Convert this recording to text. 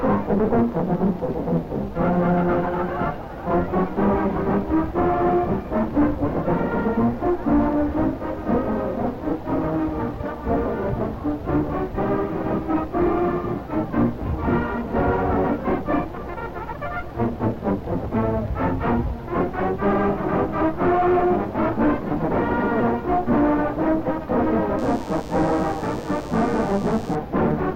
(no speech)